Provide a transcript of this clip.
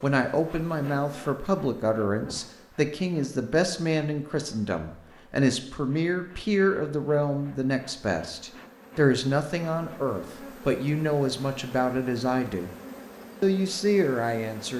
When I open my mouth for public utterance, the king is the best man in Christendom, and his premier peer of the realm the next best. There is nothing on earth, but you know as much about it as I do. So you see her, I answered.